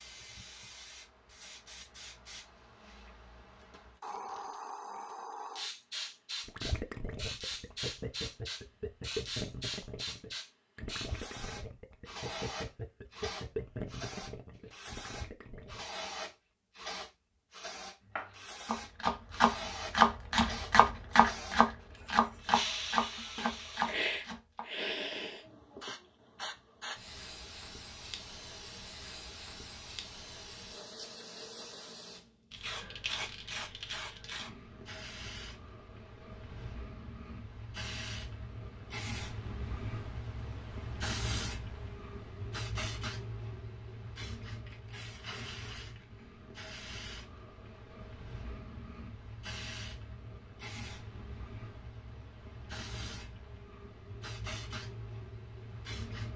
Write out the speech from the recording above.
(no speech)